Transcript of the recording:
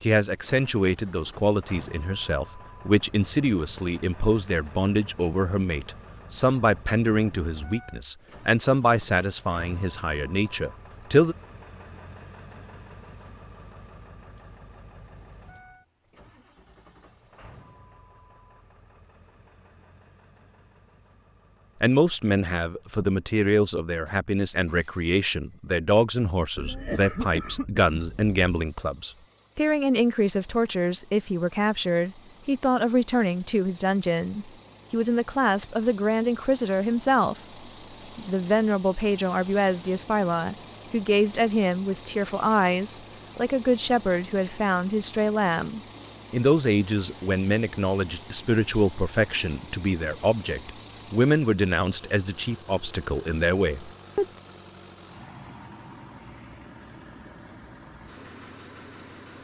She has accentuated those qualities in herself which insidiously impose their bondage over her mate, some by pandering to his weakness, and some by satisfying his higher nature, till And most men have, for the materials of their happiness and recreation, their dogs and horses, their pipes, guns, and gambling clubs. Fearing an increase of tortures if he were captured, he thought of returning to his dungeon. He was in the clasp of the Grand Inquisitor himself, the venerable Pedro Arbuez de Espila, who gazed at him with tearful eyes, like a good shepherd who had found his stray lamb. In those ages when men acknowledged spiritual perfection to be their object, women were denounced as the chief obstacle in their way.